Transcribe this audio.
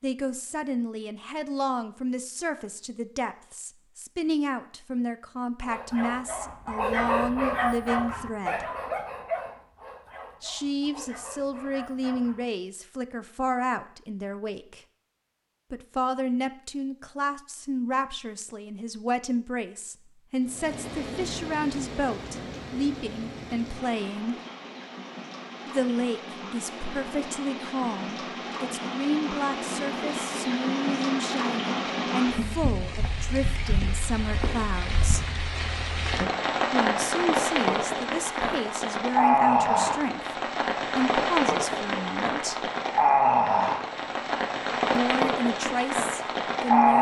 They go suddenly and headlong from the surface to the depths, spinning out from their compact mass a long, living thread. Sheaves of silvery gleaming rays flicker far out in their wake. But Father Neptune clasps him rapturously in his wet embrace and sets the fish around his boat, leaping and playing. The lake is perfectly calm, its green-black surface smooth and shining, and full of drifting summer clouds. One soon sees that this pace is wearing out her strength, and pauses for a moment. More in a trice, the